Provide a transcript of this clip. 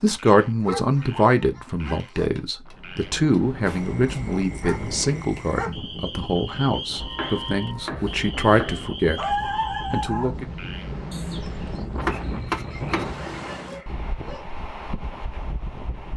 This garden was undivided from Lovedays, the two having originally been a single garden of the whole house, of things which she tried to forget, and to look at.